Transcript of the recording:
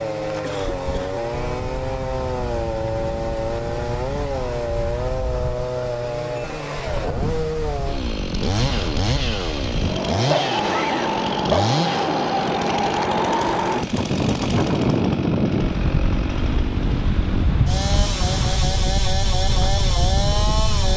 (no speech)